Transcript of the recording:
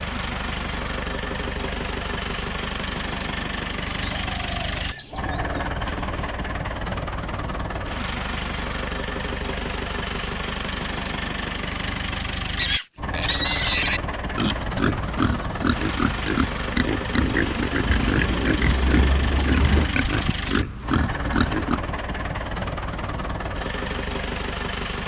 (no speech)